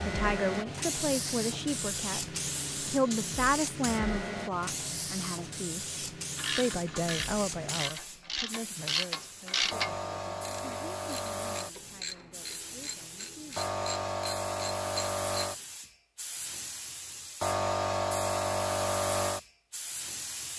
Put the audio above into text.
The tiger went to the place where the sheep were kept, killed the fattest lamb of the flock, and had a feast. Day by day, hour by hour, take note of my words.